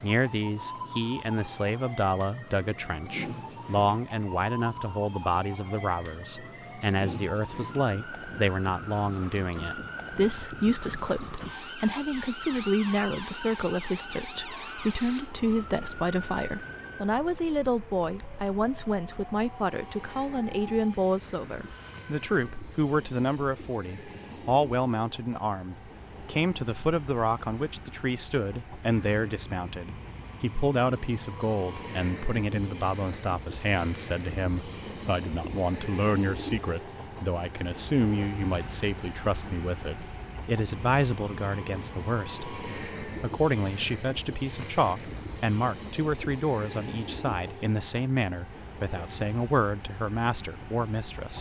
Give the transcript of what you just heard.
Near these he and the slave Abdallah dug a trench, long and wide enough to hold the bodies of the robbers, and as the earth was light, they were not long in doing it. This Eustace closed, and having considerably narrowed the circle of his search, returned to his desk by the fire. When I was a little boy, I once went with my father to call on Adrian Borlsover. The troop, who were to the number of 40, all well mounted and armed, came to the foot of the rock on which the tree stood, and there dismounted. He pulled out a piece of gold, and putting it into Baba Mustapha's hand, said to him, "I do not want to learn your secret, though I can assume you might safely trust me with it. It is advisable to guard against the worst." Accordingly, she fetched a piece of chalk, and marked 2 or 3 doors on each side, in the same manner, without saying a word to her master or mistress.